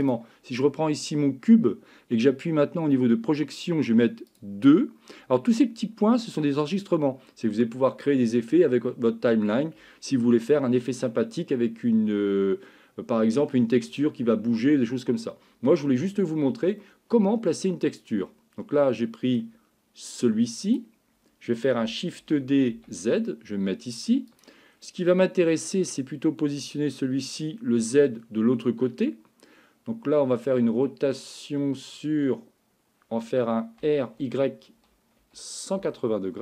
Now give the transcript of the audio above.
Si je reprends ici mon cube et que j'appuie maintenant au niveau de projection, je vais mettre 2. Alors tous ces petits points, ce sont des enregistrements. C'est que vous allez pouvoir créer des effets avec votre timeline. Si vous voulez faire un effet sympathique avec par exemple une texture qui va bouger, des choses comme ça. Moi, je voulais juste vous montrer comment placer une texture. Donc là, j'ai pris celui-ci. Je vais faire un Shift D, Z. Je vais me mettre ici. Ce qui va m'intéresser, c'est plutôt positionner celui-ci, le Z, de l'autre côté. Donc là, on va faire une rotation sur, on va faire un RY 180 degrés.